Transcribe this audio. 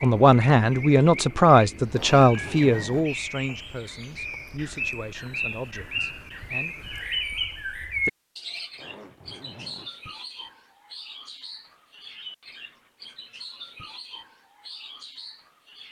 On the one hand, we are not surprised that the child fears all strange persons, new situations and objects, and